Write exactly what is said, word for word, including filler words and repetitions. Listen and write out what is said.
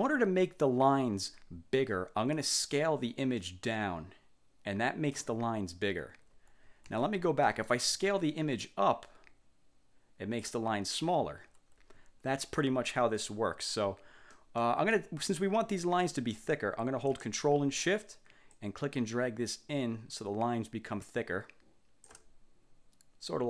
In order to make the lines bigger, I'm going to scale the image down, and that makes the lines bigger. Now let me go back. If I scale the image up, it makes the lines smaller. That's pretty much how this works. So uh, I'm going to, since we want these lines to be thicker, I'm going to hold Control and Shift and click and drag this in so the lines become thicker. Sort of